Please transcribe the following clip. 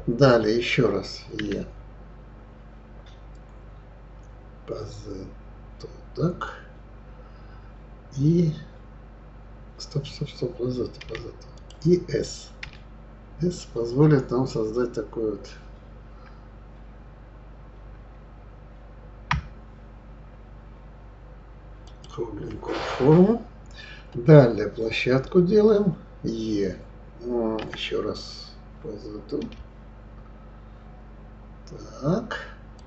Далее еще раз Е. Так. И стоп. И S. S позволит нам создать такой вот кругленькую форму. Далее площадку делаем. Е. Еще раз позаду. Так.